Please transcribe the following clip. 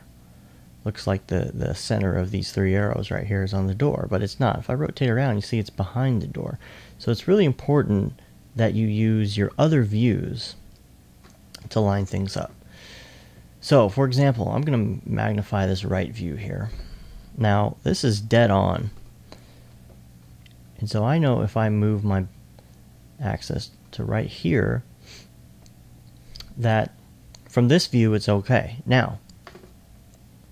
looks like the center of these 3 arrows right here is on the door, but it's not. If I rotate around, you see it's behind the door. So it's really important that you use your other views to line things up. So, for example, I'm going to magnify this right view here. Now, this is dead on. And so I know if I move my axis to right here, that from this view it's okay. Now,